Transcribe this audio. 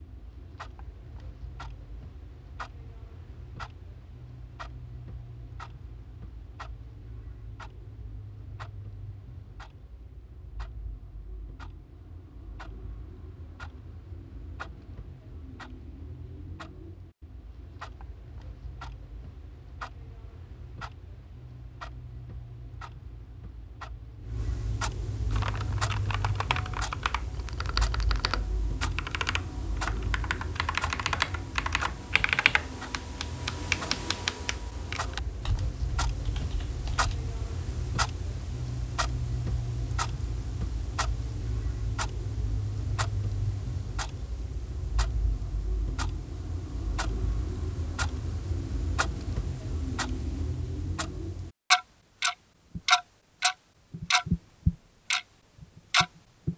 (no speech)